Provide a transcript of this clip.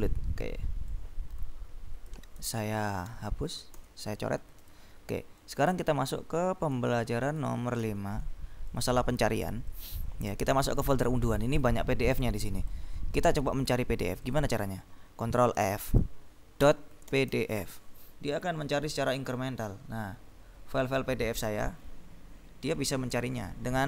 Oke, saya hapus, saya coret. Oke, sekarang kita masuk ke pembelajaran nomor 5, masalah pencarian. Ya, kita masuk ke folder unduhan. Ini banyak PDF-nya di sini. Kita coba mencari PDF. Gimana caranya? Ctrl F .pdf. Dia akan mencari secara incremental. Nah, file-file PDF saya, dia bisa mencarinya dengan